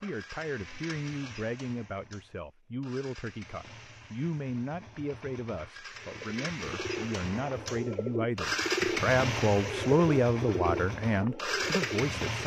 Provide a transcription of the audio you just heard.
We are tired of hearing you bragging about yourself, you little turkey cock. You may not be afraid of us, but remember, we are not afraid of you either. Crab crawled slowly out of the water and, with a voice that